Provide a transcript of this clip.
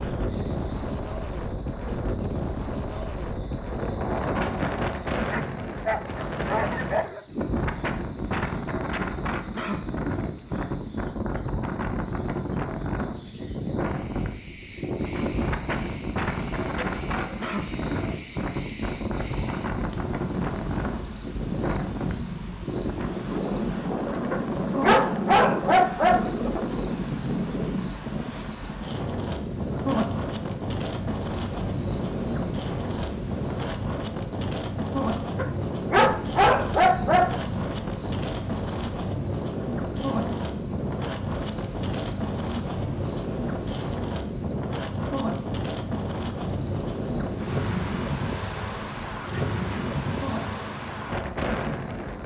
(no speech)